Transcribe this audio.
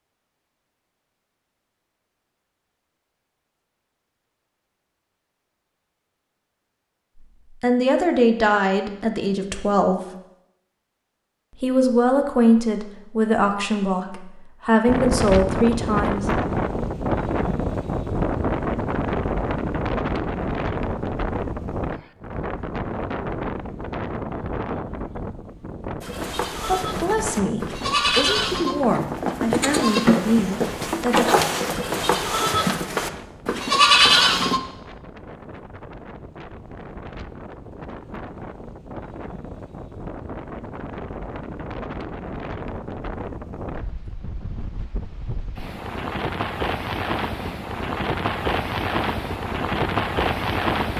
And the other day died at the age of 12. He was well acquainted with the auction block, having been sold 3 times. But bless me, isn't he warm? I firmly believe that